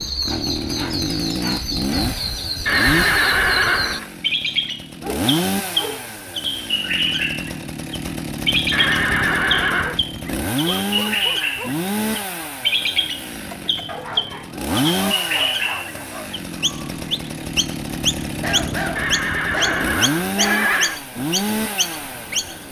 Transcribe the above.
(no speech)